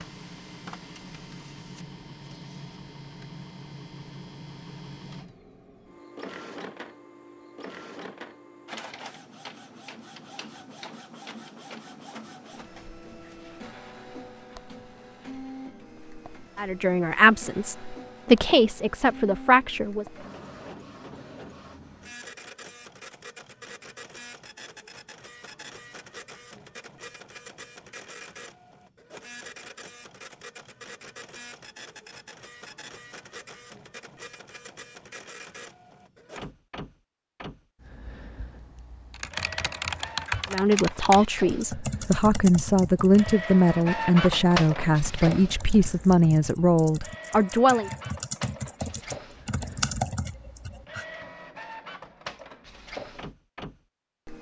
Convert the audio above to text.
During our absence. The case, except for the fracture, was surrounded with tall trees. The Hawkins saw the glint of the metal and the shadow cast by each piece of money as it rolled. Our dwelling.